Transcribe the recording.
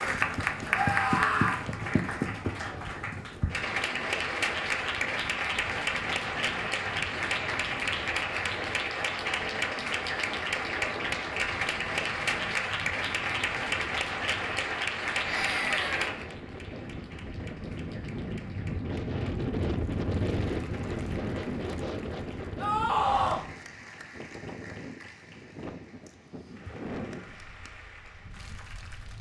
(no speech)